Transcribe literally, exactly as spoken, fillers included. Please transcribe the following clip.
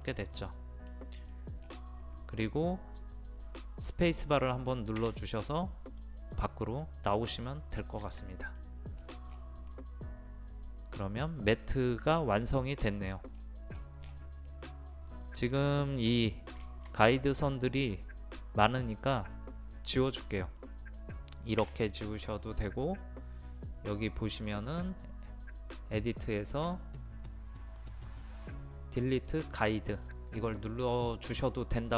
됐죠. 그리고 스페이스바를 한번 눌러 주셔서 밖으로 나오시면 될 것 같습니다. 그러면 매트가 완성이 됐네요. 지금 이 가이드 선들이 많으니까 지워줄게요. 이렇게 지우셔도 되고, 여기 보시면은 에디트에서 딜리트 가이드 이걸 눌러 주셔도 된다